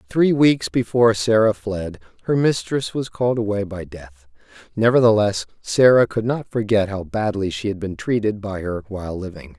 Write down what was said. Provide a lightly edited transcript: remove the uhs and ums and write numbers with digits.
3 weeks before Sarah fled, her mistress was called away by death. Nevertheless, Sarah could not forget how badly she had been treated by her while living.